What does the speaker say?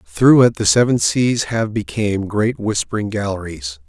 Through it the 7 seas have become great whispering galleries.